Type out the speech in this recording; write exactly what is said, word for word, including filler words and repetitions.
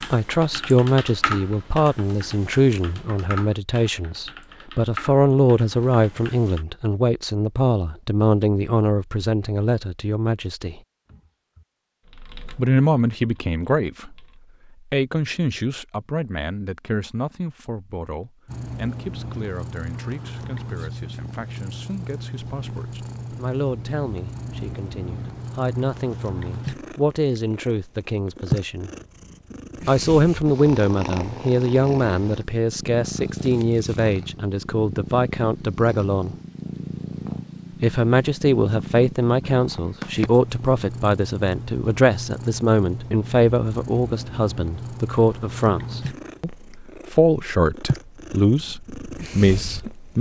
I trust your majesty will pardon this intrusion on her meditations, but a foreign lord has arrived from England and waits in the parlour, demanding the honour of presenting a letter to your majesty. But in a moment he became grave. A conscientious, upright man that cares nothing for Bodo and keeps clear of their intrigues, conspiracies and factions soon gets his passports. My lord, tell me, she continued, hide nothing from me. What is, in truth, the king's position? I saw him from the window, madame. He is a young man that appears scarce sixteen years of age, and is called the Viscount de Bragelonne. If her majesty will have faith in my counsels, she ought to profit by this event to address at this moment in favour of her august husband, the court of France. Fall short, lose, miss,